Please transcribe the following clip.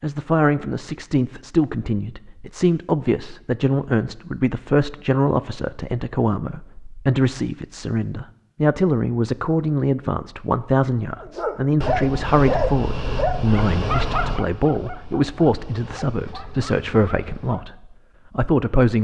As the firing from the 16th still continued, it seemed obvious that General Ernst would be the first general officer to enter Coamo and to receive its surrender. The artillery was accordingly advanced 1,000 yards, and the infantry was hurried forward. When the line wished to play ball, it was forced into the suburbs to search for a vacant lot. I thought opposing